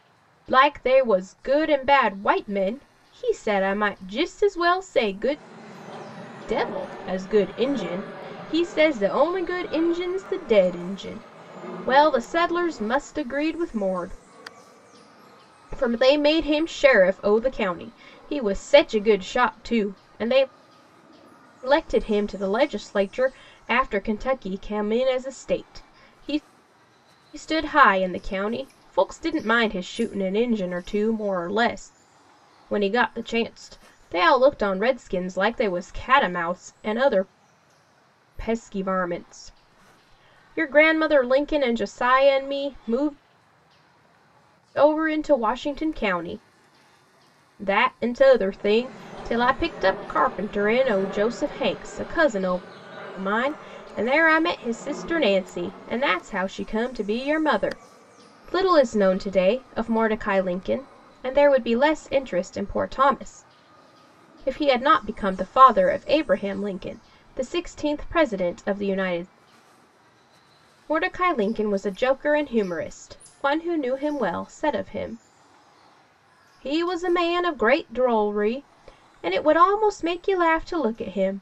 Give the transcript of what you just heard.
Like they was good and bad white men, he said I might jist as well say good devil as good Injun. He says the only good Injun's the dead Injun. Well, the settlers must agreed with Mord, for they made him sheriff o' the county. He was sech a good shot, too, and they elected him to the legislature after Kentucky come in as a state. He stood high in the county. Folks didn't mind his shooting an Injun or two, more or less, when he got the chancet. They all looked on redskins like they was catamounts and other pesky varmints. Your grandmother Lincoln and Josiah and me moved over into Washington County. That and t'other thing, till I picked up carpenterin' o' Joseph Hanks, a cousin o' mine, and there I met his sister Nancy, and that's how she come to be your mother. Little is known today of Mordecai Lincoln, and there would be less interest in poor Thomas if he had not become the father of Abraham Lincoln, the 16th President of the United States. Mordecai Lincoln was a joker and humorist. One who knew him well said of him, "He was a man of great drollery, and it would almost make you laugh to look at him.